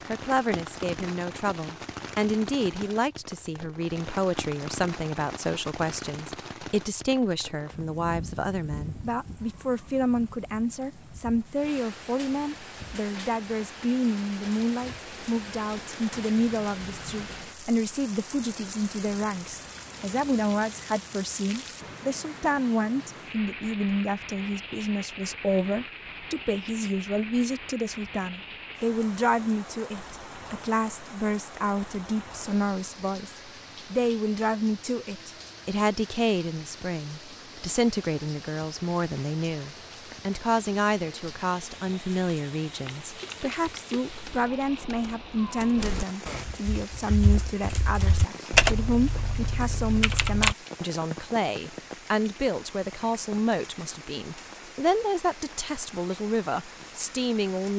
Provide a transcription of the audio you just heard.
Her cleverness gave him no trouble, and indeed he liked to see her reading poetry or something about social questions. It distinguished her from the wives of other men. But before Philemon could answer, some 30 or 40 men, their daggers gleaming in the moonlight, moved out into the middle of the street and received the fugitives into their ranks. As Abu Nowas had foreseen, the Sultan went, in the evening after his business was over, to pay his usual visit to the Sultana. "They will drive me to it," at last burst out a deep, sonorous voice. "They will drive me to it." It had decayed in the spring, disintegrating the girls more than they knew, and causing either to accost unfamiliar regions. Perhaps, too, Providence may have intended them to be of some use to that other sex, with whom it has so mixed them up. It is on clay, and built where the castle moat must have been. Then there's that detestable little river, steaming all